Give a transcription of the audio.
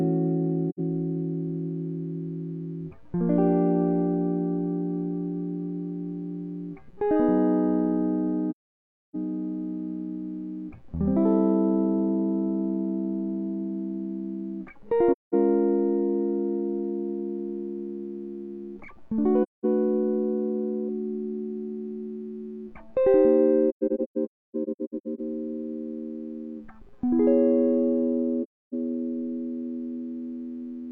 (no speech)